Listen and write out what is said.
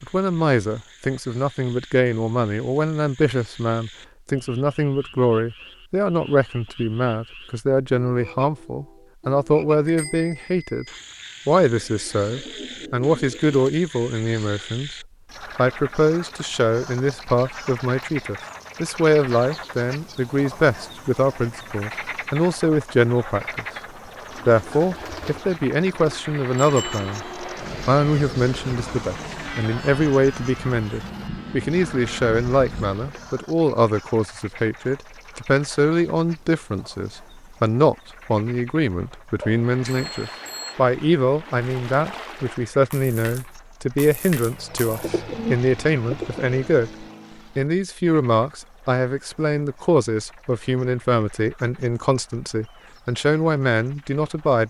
But when a miser thinks of nothing but gain or money, or when an ambitious man thinks of nothing but glory, they are not reckoned to be mad, because they are generally harmful, and are thought worthy of being hated. Why this is so, and what is good or evil in the emotions, I propose to show in this part of my treatise. This way of life, then, agrees best with our principles, and also with general practice. Therefore, if there be any question of another plan, one we have mentioned is the best, and in every way to be commended. We can easily show in like manner that all other causes of hatred depend solely on differences, and not on the agreement between men's natures. By evil I mean that which we certainly know to be a hindrance to us in the attainment of any good. In these few remarks I have explained the causes of human infirmity and inconstancy, and shown why men do not abide